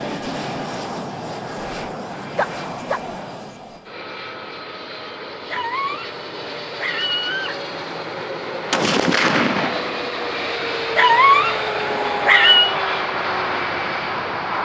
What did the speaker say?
(no speech)